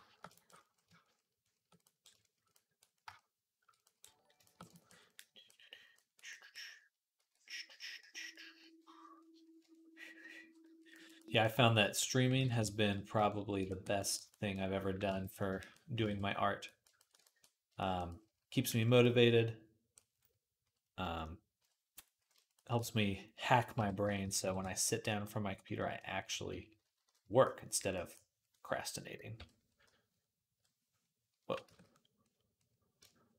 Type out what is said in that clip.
Yeah, I found that streaming has been probably the best thing I've ever done for doing my art. Keeps me motivated. Helps me hack my brain, so when I sit down in front of my computer, I actually work instead of procrastinating. Whoa.